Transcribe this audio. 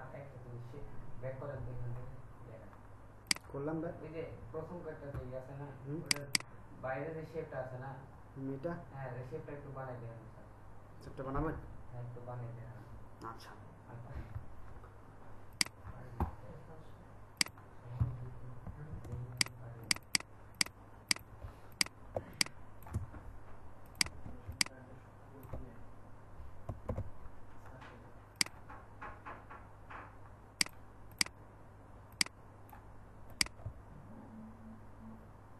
করলাম ভাই এই যে প্রথম কাটটা ঠিক আছে না ওটা বাইরে যে শেপটা আছে না এটা হ্যাঁ এই শেপটা একটু বানাই দেন স্যার শেপটা বানাবেন হ্যাঁ একটু বানাই দেন আচ্ছা